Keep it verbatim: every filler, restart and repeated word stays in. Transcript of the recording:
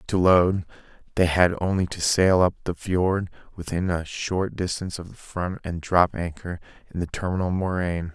to load. They had only to sail up the fjord within a short distance of the front and drop anchor in the terminal moraine.